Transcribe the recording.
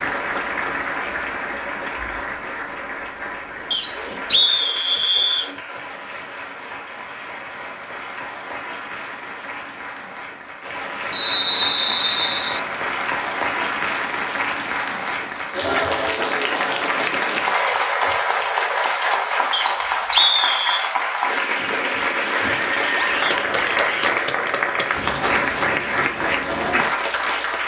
(no speech)